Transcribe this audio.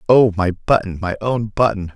Oh, my button, my own button.